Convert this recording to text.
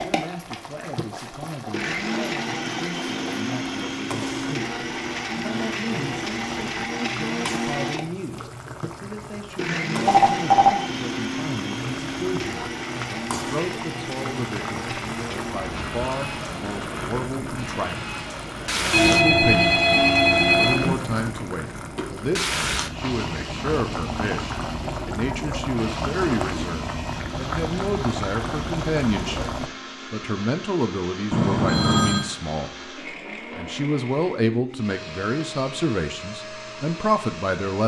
This time, she would make sure of her fish. In nature, she was very reserved and had no desire for companionship, but her mental abilities were by no means small, and she was well able to make various observations and profit by their lessons.